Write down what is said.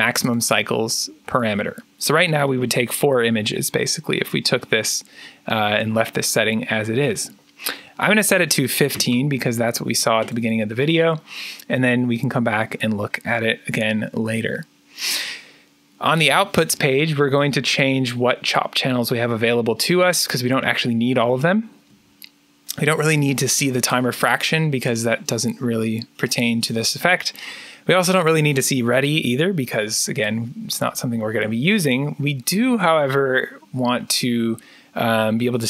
maximum cycles parameter. So right now we would take 4 images basically if we took this and left this setting as it is. I'm going to set it to 15 because that's what we saw at the beginning of the video, and then we can come back and look at it again later. On the outputs page, we're going to change what chop channels we have available to us because we don't actually need all of them. We don't really need to see the timer fraction because that doesn't really pertain to this effect. We also don't really need to see ready either because, again, it's not something we're going to be using. We do, however, want to be able to